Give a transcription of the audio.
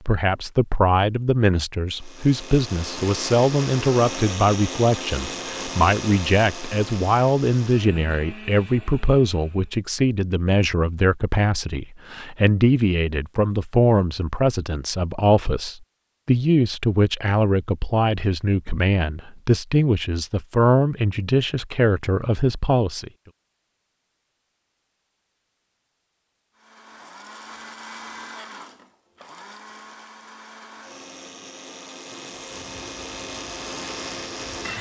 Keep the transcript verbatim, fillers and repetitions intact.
perhaps the pride of the ministers, whose business was seldom interrupted by reflection, might reject as wild and visionary every proposal which exceeded the measure of their capacity, and deviated from the forms and precedents of office. The use to which Alaric applied his new command distinguishes the firm and judicious character of his policy.